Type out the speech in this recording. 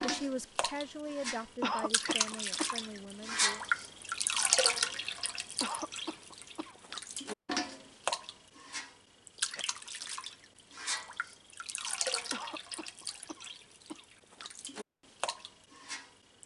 and she was casually adopted by this family of friendly women.